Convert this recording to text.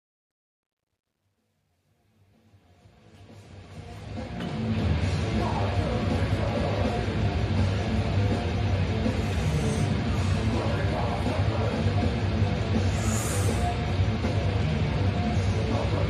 (no speech)